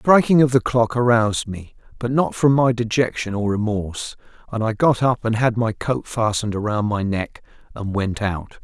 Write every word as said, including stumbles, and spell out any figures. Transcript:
Breaking of the clock aroused me, but not from my dejection or remorse, and I got up and had my coat fastened around my neck and went out.